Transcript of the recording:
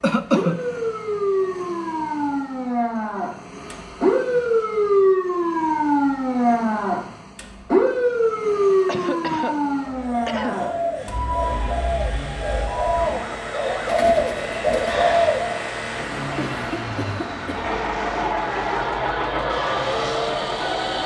(no speech)